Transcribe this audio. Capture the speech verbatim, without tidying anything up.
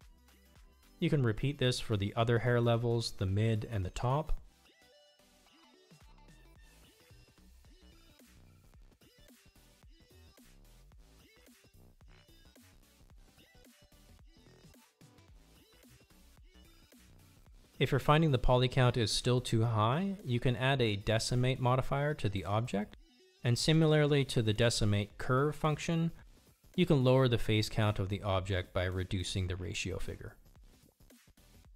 You can repeat this for the other hair levels, the mid and the top. If you're finding the poly count is still too high, you can add a decimate modifier to the object, and similarly to the decimate curve function, you can lower the face count of the object by reducing the ratio figure.